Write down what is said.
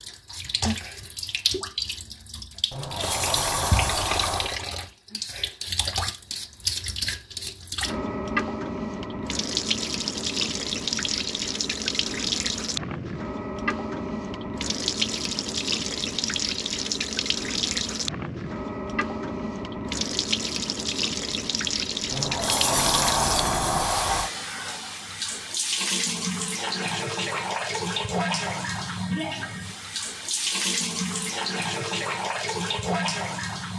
(no speech)